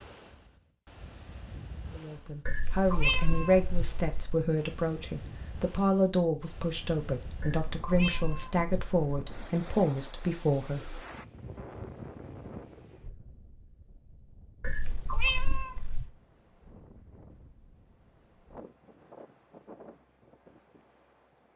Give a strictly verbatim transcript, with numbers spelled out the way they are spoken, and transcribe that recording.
Open. Harriet and irregular steps were heard approaching. The parlour door was pushed open, and Doctor Grimshaw staggered forward and paused before her.